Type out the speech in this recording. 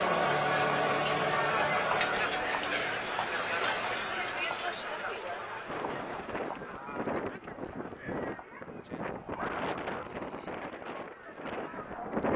(no speech)